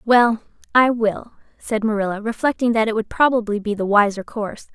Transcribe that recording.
"Well, I will," said Marilla, reflecting that it would probably be the wiser course.